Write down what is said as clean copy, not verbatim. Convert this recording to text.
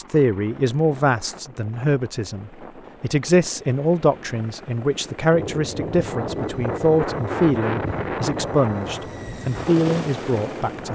theory is more vast than Herbertism. It exists in all doctrines in which the characteristic difference between thought and feeling is expunged, and feeling is brought back to